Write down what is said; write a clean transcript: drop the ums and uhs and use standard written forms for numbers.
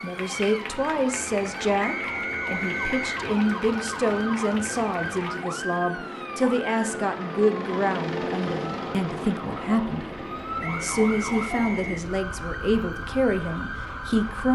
"Never safe twice," says Jack, and he pitched in big stones and sods into the slob till the ass got good ground under him. And to think what happened, and as soon as he found that his legs were able to carry him, he cried